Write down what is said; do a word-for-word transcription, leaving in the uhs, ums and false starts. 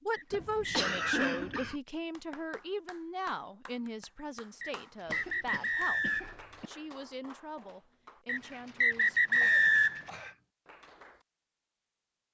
What devotion it showed if he came to her even now in his present state of bad health. She was in trouble. Enchanters would...